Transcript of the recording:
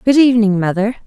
Good evening, Mother.